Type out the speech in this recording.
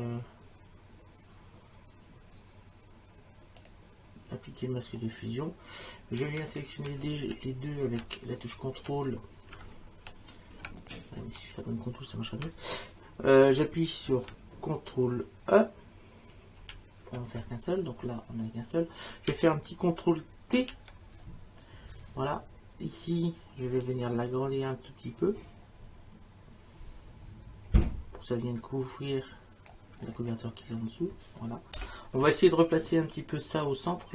appliquer le masque de fusion. Je viens sélectionner les deux avec la touche contrôle. Si je donne contrôle, ça marchera mieux. J'appuie sur CTRL E pour en faire qu'un seul. Donc là, on n'a qu'un seul. Je vais faire un petit CTRL T. Voilà. Ici, je vais venir l'agrandir un tout petit peu pour que ça vienne couvrir la couverture qui est en dessous. Voilà. On va essayer de replacer un petit peu ça au centre.